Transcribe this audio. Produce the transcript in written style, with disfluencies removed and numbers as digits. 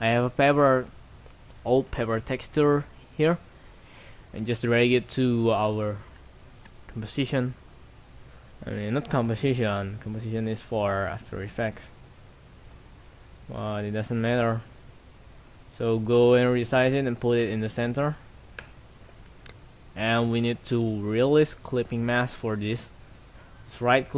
I have a paper, old paper texture here, and just drag it to our composition. I mean, not composition. Composition is for After Effects, but it doesn't matter. So go and resize it and put it in the center. And we need to release clipping mask for this. Just right click